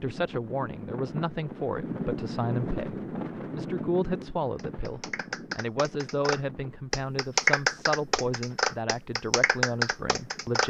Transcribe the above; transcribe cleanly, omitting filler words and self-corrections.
After such a warning, there was nothing for it but to sign and pay. Mr. Gould had swallowed the pill, and it was as though it had been compounded of some subtle poison that acted directly on his brain. Legit.